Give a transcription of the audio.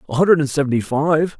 175